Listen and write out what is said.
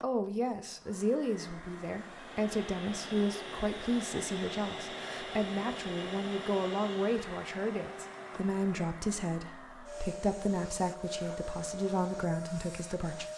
"Oh, yes, Azaleas will be there," answered Denis, who was quite pleased to see her jealous, "and naturally one would go a long way to watch her dance." The man dropped his head, picked up the knapsack which he had deposited on the ground, and took his departure.